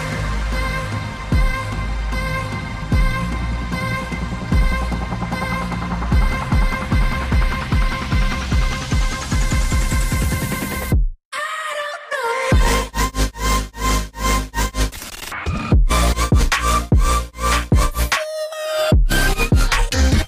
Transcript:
(no speech)